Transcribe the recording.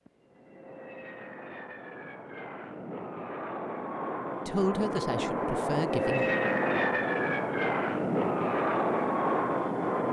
Told her that I should prefer giving